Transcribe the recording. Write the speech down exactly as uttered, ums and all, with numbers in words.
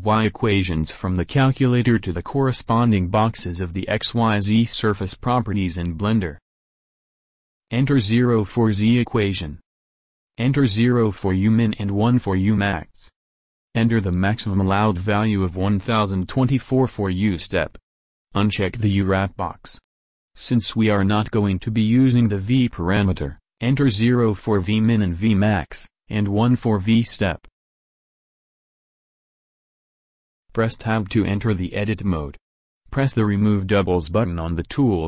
y equations from the calculator to the corresponding boxes of the X Y Z surface properties in Blender. Enter zero for Z equation. Enter zero for U min and one for U max. Enter the maximum allowed value of one thousand twenty-four for U step. Uncheck the U wrap box. Since we are not going to be using the V parameter, enter zero for V min and V max, and one for V step. Press Tab to enter the edit mode. Press the Remove Doubles button on the tool